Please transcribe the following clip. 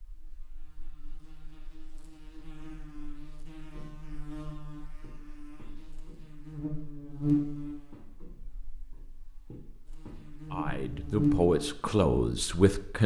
The poet's clothes with